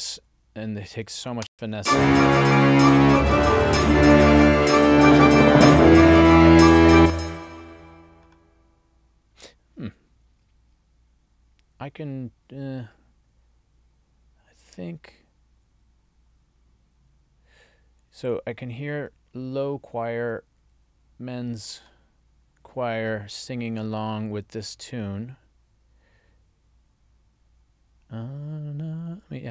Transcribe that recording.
and it takes so much finesse. I can, I think, so I can hear low choir, men's choir singing along with this tune. Yeah.